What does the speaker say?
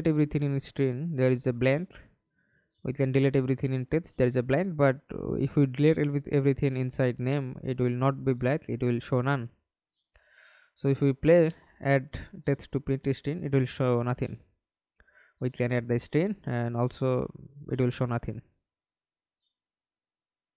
everything in string, there is a blank. We can delete everything in text, there is a blank, but if we delete everything inside name, it will not be blank, it will show none. So if we play add text to print string, it will show nothing. We can add the string and also it will show nothing.